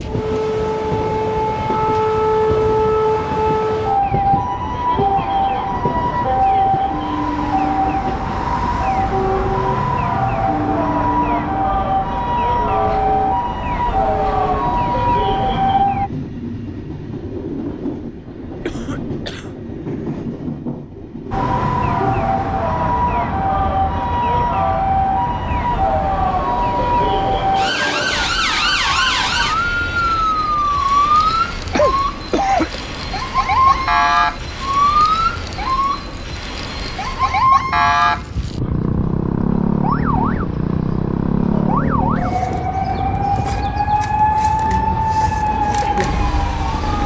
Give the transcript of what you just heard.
(no speech)